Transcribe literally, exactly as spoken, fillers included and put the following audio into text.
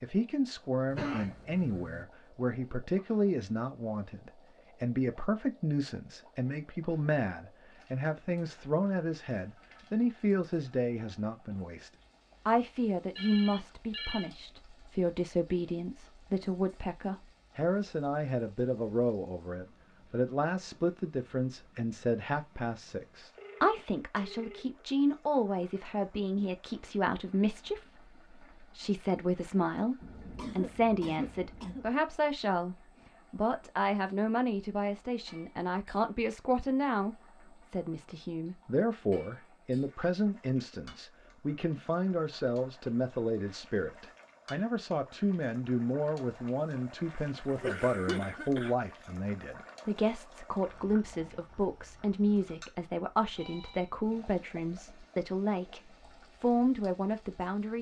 If he can squirm in anywhere where he particularly is not wanted, and be a perfect nuisance and make people mad and have things thrown at his head, then he feels his day has not been wasted. I fear that you must be punished for your disobedience, little woodpecker. Harris and I had a bit of a row over it, but at last split the difference and said half past six. I think I shall keep Jean always if her being here keeps you out of mischief, she said with a smile, and Sandy answered, perhaps I shall, but I have no money to buy a station, and I can't be a squatter now, said Mister Hume. Therefore, in the present instance, we confined ourselves to methylated spirit. I never saw two men do more with one and twopence worth of butter in my whole life than they did. The guests caught glimpses of books and music as they were ushered into their cool bedrooms. Little Lake formed where one of the boundary